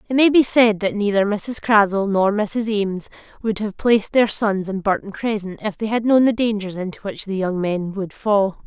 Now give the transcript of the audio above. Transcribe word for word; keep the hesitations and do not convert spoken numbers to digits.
It may be said that neither Missus Cradle nor Missus Ames would have placed their sons in Burton Crescent if they had known the dangers into which the young men would fall.